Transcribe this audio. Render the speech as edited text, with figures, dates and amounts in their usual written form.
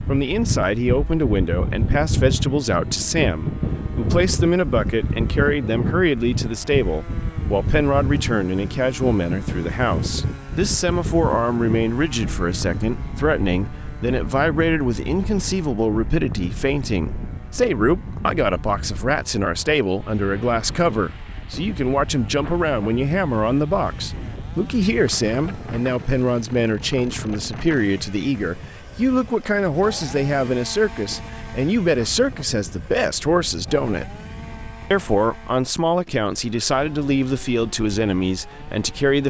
From the inside, he opened a window and passed vegetables out to Sam, who placed them in a bucket and carried them hurriedly to the stable, while Penrod returned in a casual manner through the house. This semaphore arm remained rigid for a second, threatening, then it vibrated with inconceivable rapidity, fainting. "Say, Rube, I got a box of rats in our stable under a glass cover, so you can watch them jump around when you hammer on the box. Looky here, Sam," and now Penrod's manner changed from the superior to the eager. "You look what kind of horses they have in a circus, and you bet a circus has the best horses, don't it?" Therefore, on small accounts, he decided to leave the field to his enemies and to carry the